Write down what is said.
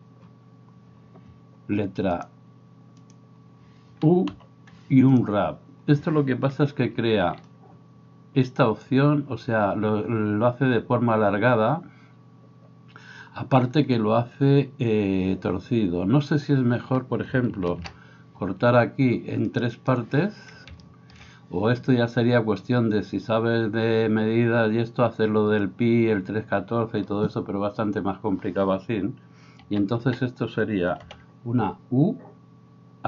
letra U y un wrap. Esto lo que pasa es que crea esta opción, o sea, lo hace de forma alargada, aparte que lo hace torcido. No sé si es mejor, por ejemplo, cortar aquí en 3 partes, o esto ya sería cuestión de, si sabes de medidas y esto, hacerlo del pi, el 314 y todo eso, pero bastante más complicado así. Y entonces esto sería una U